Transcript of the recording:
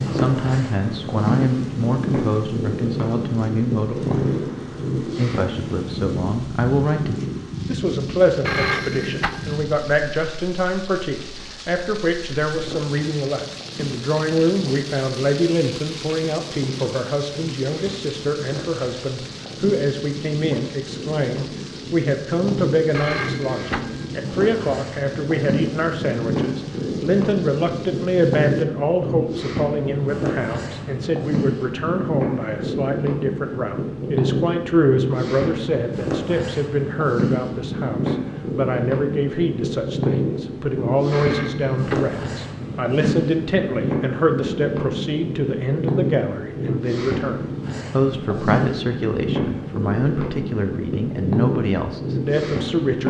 Some time hence, when I am more composed and reconciled to my new mode of life, if I should live so long, I will write to you. This was a pleasant expedition, and we got back just in time for tea, after which there was some reading left. In the drawing room we found Lady Linton pouring out tea for her husband's youngest sister and her husband, who, as we came in, exclaimed, "We have come to beg a night's lodging." At 3 o'clock, after we had eaten our sandwiches, Linton reluctantly abandoned all hopes of falling in with the hounds, and said we would return home by a slightly different route. It is quite true, as my brother said, that steps have been heard about this house, but I never gave heed to such things, putting all noises down to rats. I listened intently, and heard the step proceed to the end of the gallery, and then return. Posed for private circulation, for my own particular reading, and nobody else's. The death of Sir Richard